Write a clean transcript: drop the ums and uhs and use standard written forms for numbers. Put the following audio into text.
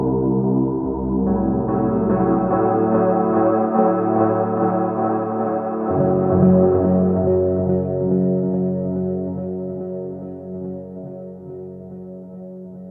(no speech)